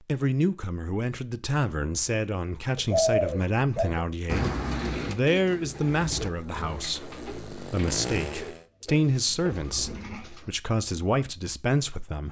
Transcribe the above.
Every newcomer who entered the tavern said on catching sight of Madame Thénardier, "There is the master of the house." A mistake stained his servants, which caused his wife to dispense with them.